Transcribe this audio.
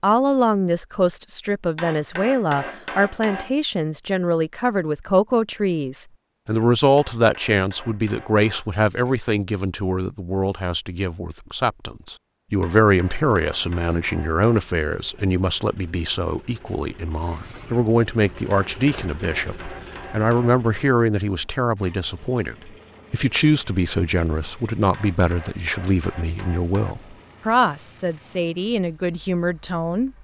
All along this coast strip of Venezuela are plantations generally covered with cocoa trees. And the result of that chance would be that Grace would have everything given to her that the world has to give with acceptance. You are very imperious in managing your own affairs, and you must let me be so equally in mine. They were going to make the archdeacon a bishop, and I remember hearing that he was terribly disappointed. If you choose to be so generous, would it not be better that you should leave it me in your will? Cross, said Sadie in a good-humored tone.